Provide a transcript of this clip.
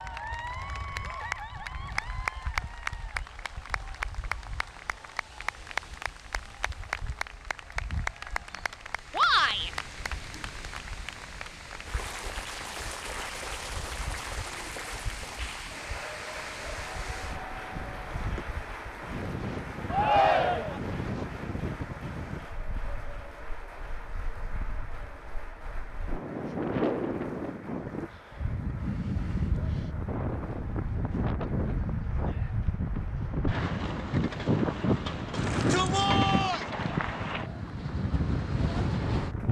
(no speech)